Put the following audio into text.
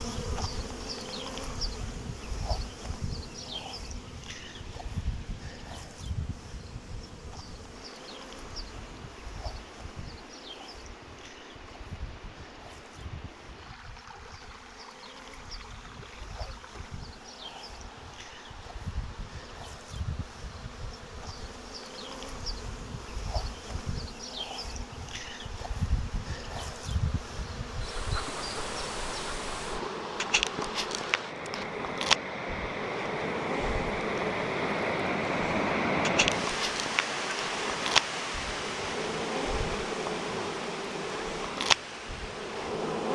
(no speech)